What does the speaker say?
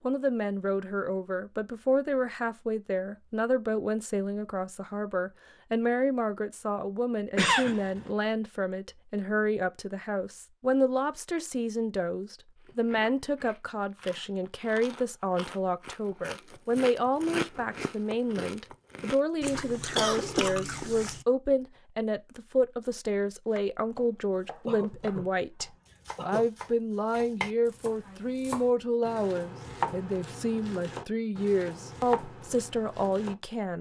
One of the men rowed her over, but before they were halfway there, another boat went sailing across the harbor, and Mary Margaret saw a woman and 2 men land from it and hurry up to the house. When the lobster season dozed, the men took up cod fishing and carried this on till October. When they all moved back to the mainland, the door leading to the tower stairs was open, and at the foot of the stairs lay Uncle George, limp and white. "I've been lying here for 3 mortal hours, and they've seemed like 3 years. Help, sister, all you can."